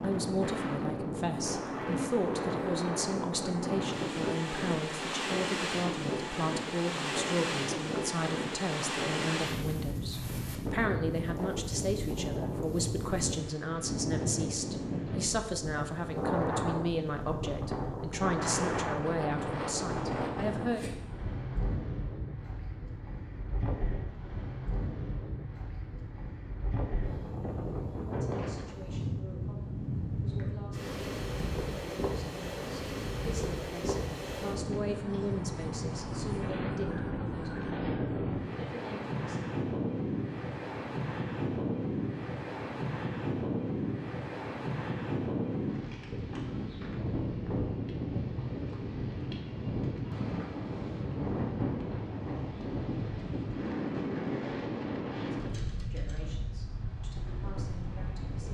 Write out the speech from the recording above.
I was mortified, I confess, and thought that it was in some ostentation of her own courage that she ordered the gardener to plant a border of strawberries on the side of the terrace that lay under her windows. Apparently they had much to say to each other, for whispered questions and answers never ceased. He suffers now for having come between me and my object, and trying to snatch her away out of my sight. I have heard... away from the women's faces sooner than I did.